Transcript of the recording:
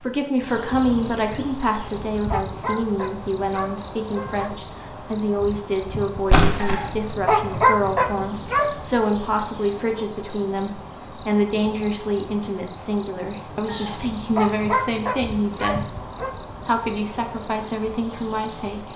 "Forgive me for coming, but I couldn't pass the day without seeing you," he went on, speaking French, as he always did, to avoid using the stiff Russian plural form, so impossibly frigid between them, and the dangerously intimate singular. "I was just thinking the very same thing," he said. "How could you sacrifice everything for my sake?